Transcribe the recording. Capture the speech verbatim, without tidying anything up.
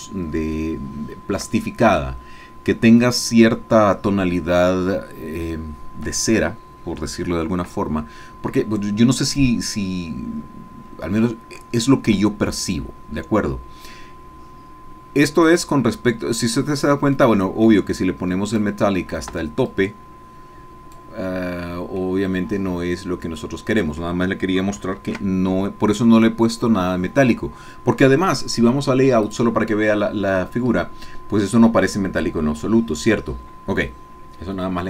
de, de plastificada, que tenga cierta tonalidad eh, de cera, por decirlo de alguna forma, porque pues, yo no sé si, si, al menos es lo que yo percibo, ¿de acuerdo? Esto es con respecto, si usted se da cuenta, bueno, obvio que si le ponemos el metallic hasta el tope, uh, obviamente no es lo que nosotros queremos. Nada más le quería mostrar que no, por eso no le he puesto nada metálico, porque además, si vamos a layout, solo para que vea la, la figura, pues eso no parece metálico en absoluto, ¿cierto? Ok, eso nada más le